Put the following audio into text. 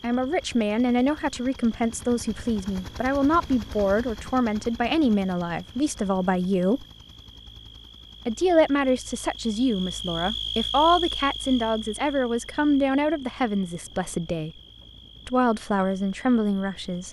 I am a rich man, and I know how to recompense those who please me, but I will not be bored or tormented by any man alive, least of all by you. A deal it matters to such as you, Miss Laura, if all the cats and dogs as ever was come down out of the heavens this blessed day. Wildflowers and trembling rushes,